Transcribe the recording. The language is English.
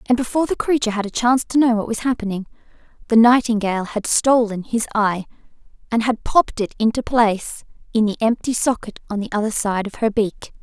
and before the creature had a chance to know what was happening, the nightingale had stolen his eye and had popped it into place in the empty socket on the other side of her beak.